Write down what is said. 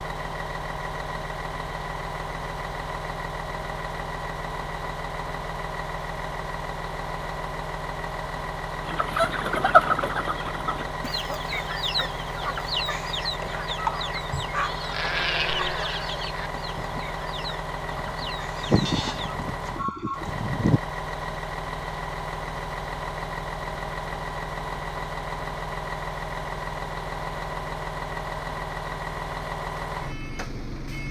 (no speech)